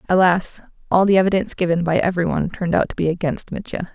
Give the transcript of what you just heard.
Alas, all the evidence given by everyone turned out to be against Mitya.